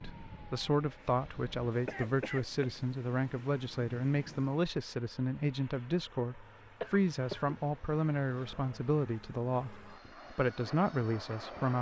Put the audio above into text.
the sort of thought which elevates the virtuous citizen to the rank of legislator, and makes the malicious citizen an agent of discord, frees us from all preliminary responsibility to the law, but it does not release us from our